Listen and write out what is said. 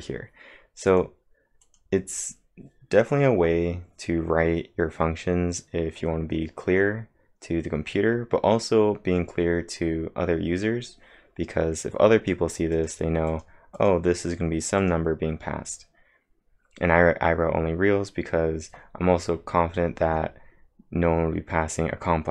here. So it's definitely a way to write your functions if you want to be clear to the computer, but also being clear to other users, because if other people see this, they know, oh, this is going to be some number being passed. And I wrote only reals because I'm also confident that no one will be passing a comp